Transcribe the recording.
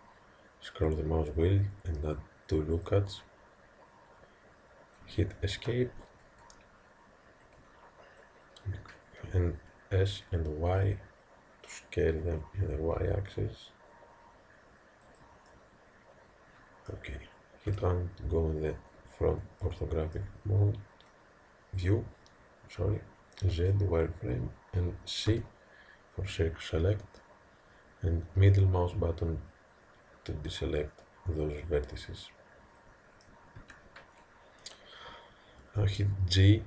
Scroll the mouse wheel and add 2 lookouts. Hit escape and S and Y to scale them in the Y axis. Okay, hit 1 to go in the front orthographic mode, view, Z wireframe, and C for circle select, and middle mouse button to deselect those vertices. Now hit G